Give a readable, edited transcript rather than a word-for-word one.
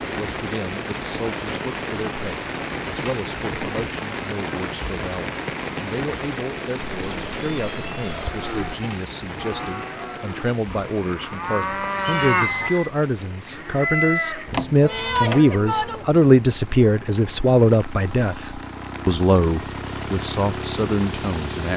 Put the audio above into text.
was begin with the soldiers worked for their pay, as well as for promotion and rewards for valor, and they were able, therefore, to carry out the plans which their genius suggested, untrammeled by orders from Carthage. Hundreds of skilled artisans, carpenters, smiths, and weavers utterly disappeared as if swallowed up by death. It was low, with soft southern tones and